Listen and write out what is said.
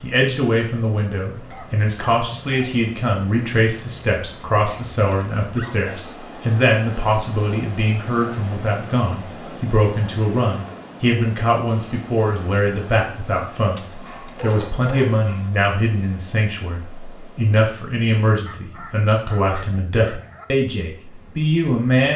He edged away from the window, and as cautiously as he had come retraced his steps across the cellar and up the stairs. And then, the possibility of being heard from without gone, he broke into a run. He had been caught once before as Larry the Bat without funds. There was plenty of money now hidden in the sanctuary. Enough for any emergency, enough to last him indefinitely. "Hey, Jake, be you a man?"